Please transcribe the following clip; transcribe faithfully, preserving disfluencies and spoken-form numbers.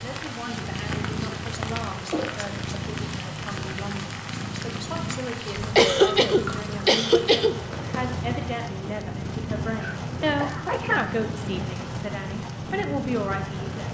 Every one of the hand did not put alarms to the furniture hidden in a crumbled lumber. But Tot Tillotson, had evidently never entered her brain. "No, I cannot go this evening," said Annie, "but it will be all right for you, Deb.